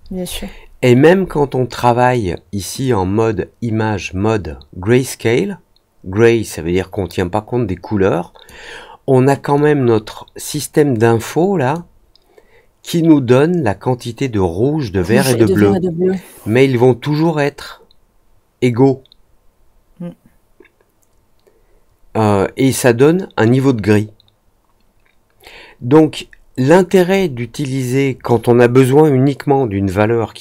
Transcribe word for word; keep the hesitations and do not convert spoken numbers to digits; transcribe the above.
Bien sûr. Et même quand on travaille ici en mode image, mode grayscale, gray ça veut dire qu'on ne tient pas compte des couleurs, on a quand même notre système d'infos là, qui nous donne la quantité de rouge, de vert et de, de, bleu. et de bleu. Mais ils vont toujours être égaux. Mm. Euh, et ça donne un niveau de gris. Donc, l'intérêt d'utiliser, quand on a besoin uniquement d'une valeur qui